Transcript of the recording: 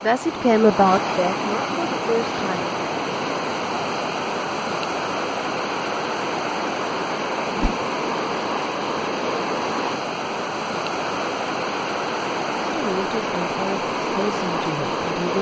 Thus it came about that, not for the first time, waters and earth listened to him, and he